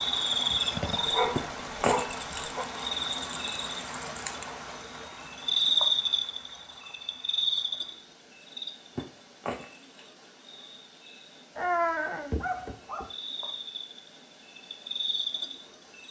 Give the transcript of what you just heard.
(no speech)